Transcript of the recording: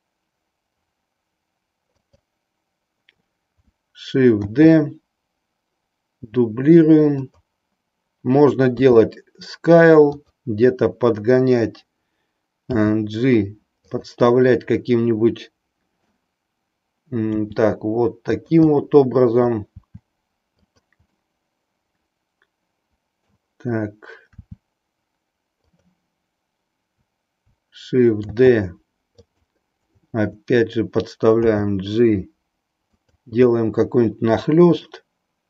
Shift-D. Дублируем. Можно делать scale, где-то подгонять G, подставлять каким-нибудь, так, вот таким вот образом. Так. Shift-D. Опять же подставляем G. Делаем какой-нибудь нахлест.